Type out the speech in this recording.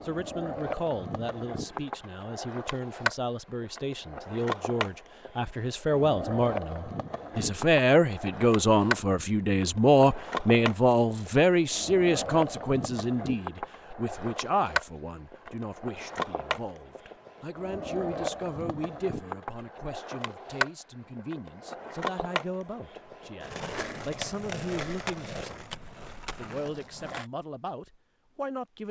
So Richmond recalled that little speech now as he returned from Salisbury Station to the Old George after his farewell to Martineau. This affair, if it goes on for a few days more, may involve very serious consequences indeed, with which I, for one, do not wish to be involved. I grant you we discover we differ upon a question of taste and convenience. So that I go about, she added, like someone who is looking for something. If the world accept muddle about, why not give